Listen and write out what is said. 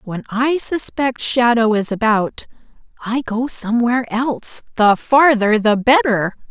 When I suspect Shadow is about, I go somewhere else. The farther, the better.